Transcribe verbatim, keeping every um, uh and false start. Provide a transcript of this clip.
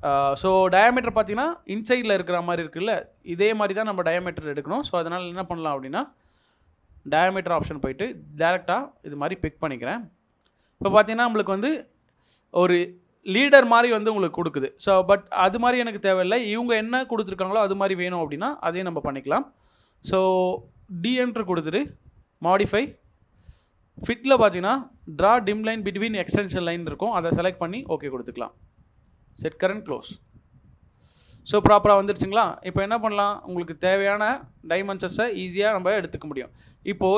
So diameter பார்த்தீங்கன்னா இன்சைடில் இருக்கிற மாதிரி இருக்குல்ல, இதே மாதிரி தான் நம்ம டயாமீட்டர் எடுக்கணும். ஸோ அதனால் என்ன பண்ணலாம் அப்படின்னா டயாமீட்டர் ஆப்ஷன் போய்ட்டு டேரெக்டாக இது மாதிரி பிக் பண்ணிக்கிறேன். இப்போ பார்த்தீங்கன்னா நம்மளுக்கு வந்து ஒரு லீடர் மாதிரி வந்து உங்களுக்கு கொடுக்குது. ஸோ பட் அது மாதிரி எனக்கு தேவையில்லை, இவங்க என்ன கொடுத்துருக்காங்களோ அது மாதிரி வேணும் அப்படின்னா அதையும் நம்ம பண்ணிக்கலாம். ஸோ டிஎன்ட்ரு கொடுத்துட்டு மாடிஃபை ஃபிட்டில் பார்த்தீங்கன்னா draw dim line between extension line இருக்கும், அதை செலக்ட் பண்ணி ஓகே கொடுத்துக்கலாம். Set current close. ஸோ ப்ராப்பராக வந்துடுச்சுங்களா. இப்போ என்ன பண்ணலாம், உங்களுக்கு தேவையான டைமென்ஷன்ஸை ஈஸியாக நம்ம எடுத்துக்க முடியும். இப்போது